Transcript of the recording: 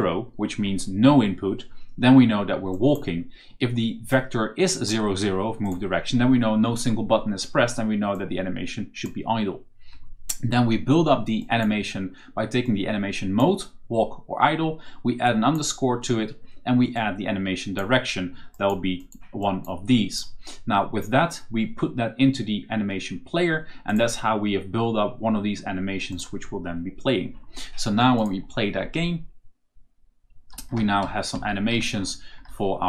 0, which means no input, then we know that we're walking. If the vector is 0, 0 of move direction, then we know no single button is pressed, and we know that the animation should be idle. Then we build up the animation by taking the animation mode, walk or idle, we add an underscore to it, and we add the animation direction. That will be one of these. Now with that, we put that into the animation player, and that's how we have built up one of these animations which will then be playing. So now when we play that game, we now have some animations for our